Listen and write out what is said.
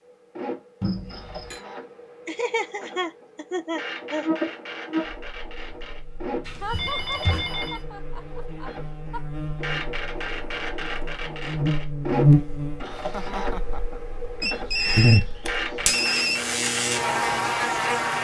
(no speech)